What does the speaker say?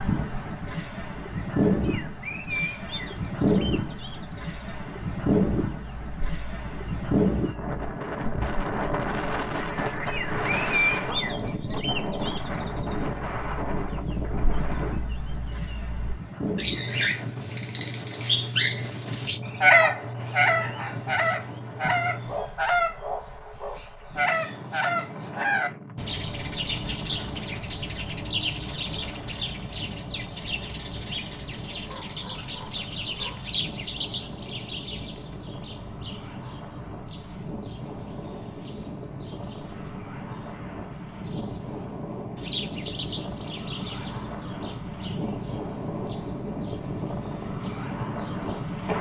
(no speech)